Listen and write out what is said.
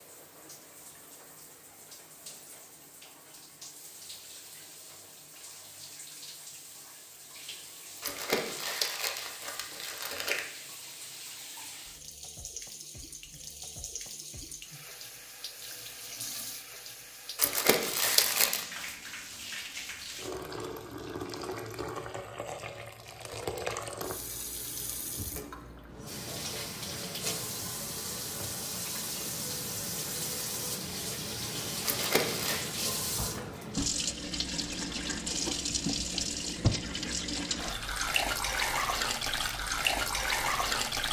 (no speech)